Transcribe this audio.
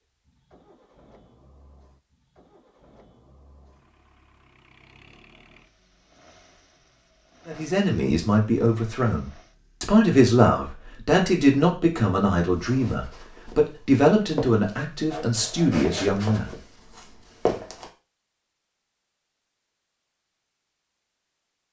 That his enemies might be overthrown. In spite of his love, Dante did not become an idle dreamer, but developed into an active and studious young man.